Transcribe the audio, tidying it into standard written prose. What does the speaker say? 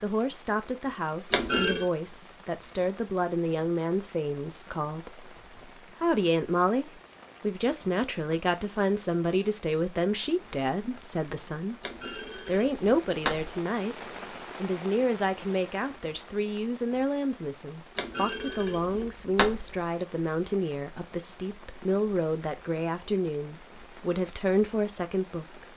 The horse stopped at the house, and a voice that stirred the blood in the young man's veins called, "Howdy, Aunt Molly." "We've just naturally got to find somebody to stay with them sheep, Dad," said the son. "There ain't nobody there to night, and as near as I can make out there's 3 ewes and their lambs missing." He walked with the long, swinging stride of the mountaineer up the steep mill road that gray afternoon, would have turned for a second look.